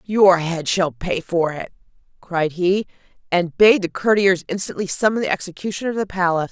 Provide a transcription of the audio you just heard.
"Your head shall pay for it," cried he, and bade the courtiers instantly summon the executioner to the palace.